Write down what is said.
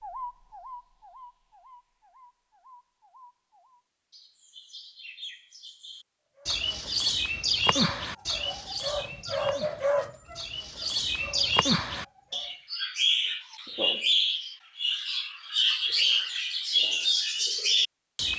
(no speech)